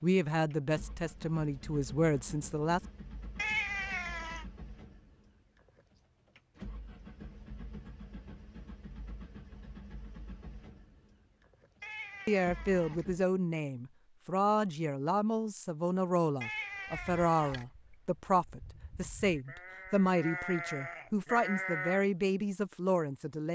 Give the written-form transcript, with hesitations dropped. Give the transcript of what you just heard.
We have had the best testimony to his word since the last. Year filled with his own name, Fra Girolamo Savonarola of Ferrara, the prophet, the saint, the mighty preacher, who frightens the very babies of Florence into